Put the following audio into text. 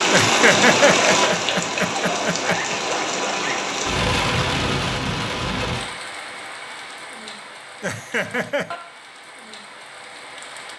(no speech)